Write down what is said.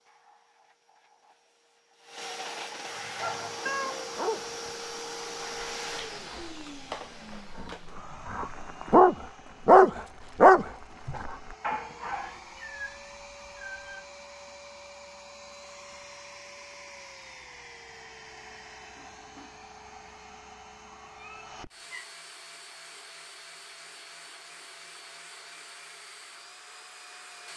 (no speech)